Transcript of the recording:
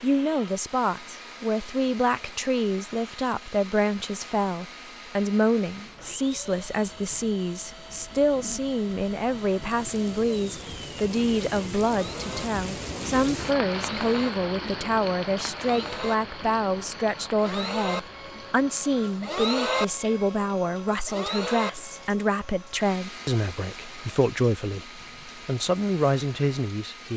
You know the spot where 3 black trees Lift up their branches fell, and moaning, Ceaseless as the seas, Still seem in every passing breeze The deed of blood to tell. Some firs coeval with the tower, Their straight black boughs stretched o'er her head; Unseen, beneath the sable bower Rustled her dress and rapid tread. "Prisoner break," he thought joyfully, and suddenly rising to his knees, he